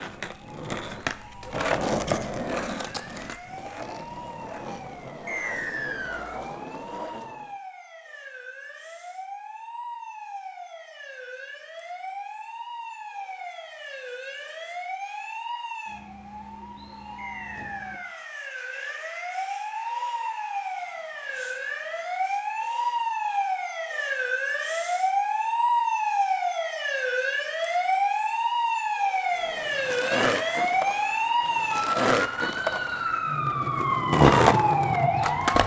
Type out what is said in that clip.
(no speech)